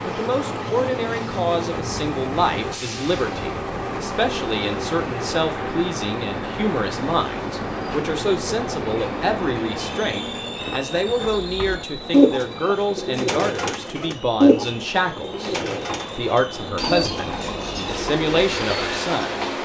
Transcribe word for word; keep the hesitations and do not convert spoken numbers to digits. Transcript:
But the most ordinary cause of a single life is liberty, especially in certain self-pleasing and humorous minds, which are so sensible of every restraint, as they will go near to think their girdles and garters to be bonds and shackles; the arts of her husband, and dissimulation of her son.